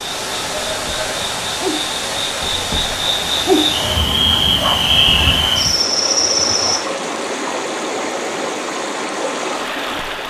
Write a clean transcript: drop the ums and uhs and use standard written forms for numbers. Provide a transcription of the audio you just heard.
(no speech)